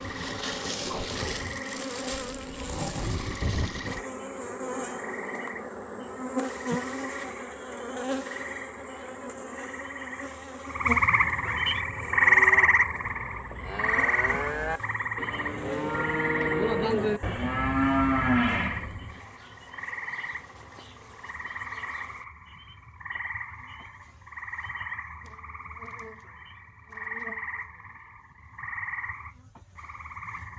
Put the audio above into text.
(no speech)